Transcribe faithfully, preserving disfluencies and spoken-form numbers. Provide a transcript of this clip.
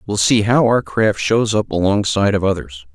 we'll see how our craft shows up alongside of others.